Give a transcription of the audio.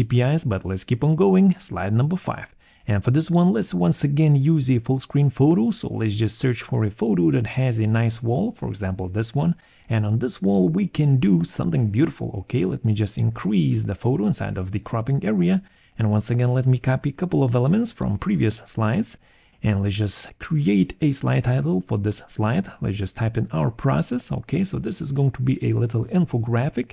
KPIs, but let's keep on going. Slide number 5. And for this one, let's once again use a full screen photo. So let's just search for a photo that has a nice wall, for example this one. And on this wall we can do something beautiful. Okay, let me just increase the photo inside of the cropping area. And once again, let me copy a couple of elements from previous slides. And let's just create a slide title for this slide. Let's just type in our process. Okay, so this is going to be a little infographic.